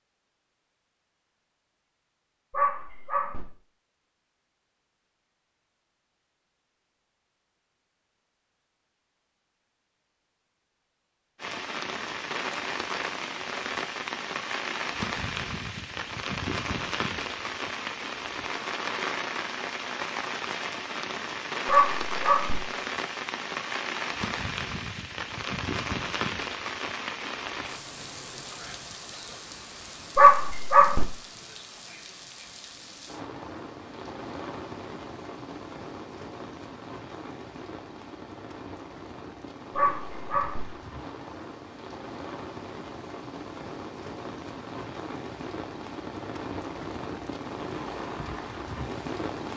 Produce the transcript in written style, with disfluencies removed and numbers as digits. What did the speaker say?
(no speech)